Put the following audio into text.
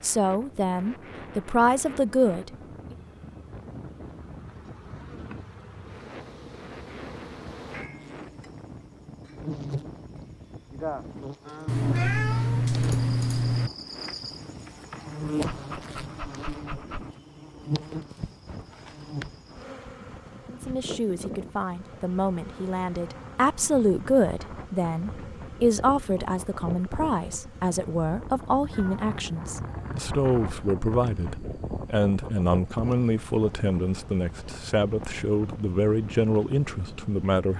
So, then, the prize of the good in his shoes he could find the moment he landed. Absolute good, then, is offered as the common prize, as it were, of all human actions. Stoves were provided, and an uncommonly full attendance the next Sabbath showed the very general interest the matter